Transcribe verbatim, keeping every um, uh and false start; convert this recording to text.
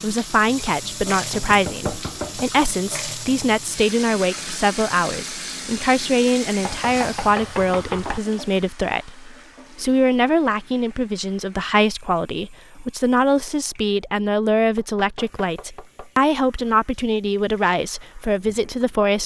It was a fine catch, but not surprising. In essence, these nets stayed in our wake for several hours, incarcerating an entire aquatic world in prisons made of thread. So we were never lacking in provisions of the highest quality, which the Nautilus's speed and the allure of its electric light. I hoped an opportunity would arise for a visit to the forest